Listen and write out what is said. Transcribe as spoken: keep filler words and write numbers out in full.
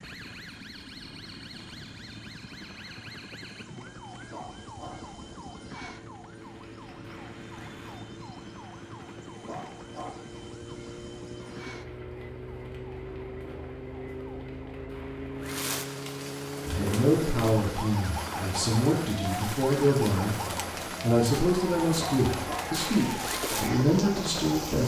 No power in. I have some work to do before I go there, and I suppose that I must do it this week. Remember to stay present.